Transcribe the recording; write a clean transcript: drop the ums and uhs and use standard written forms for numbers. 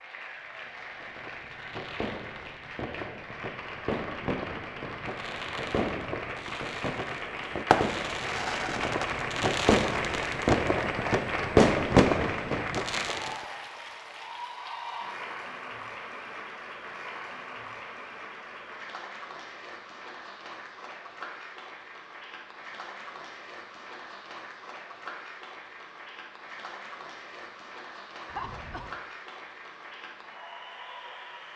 (no speech)